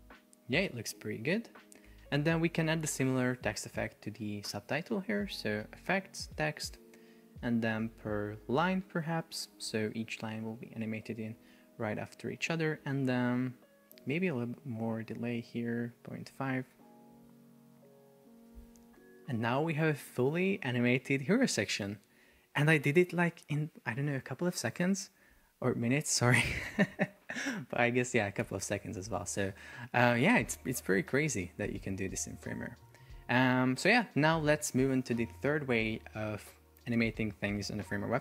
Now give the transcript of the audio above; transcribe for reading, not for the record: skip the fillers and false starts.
Yeah, it looks pretty good. And then we can add the similar text effect to the subtitle here. So effects, text, and then per line perhaps. So each line will be animated in right after each other. And then maybe a little bit more delay here, 0.5. And now we have a fully animated hero section. And I did it like in, I don't know, a couple of seconds or minutes, sorry. But I guess, yeah, a couple of seconds as well. So yeah, it's pretty crazy that you can do this in Framer. So yeah, now let's move on to the third way of animating things on the Framer website.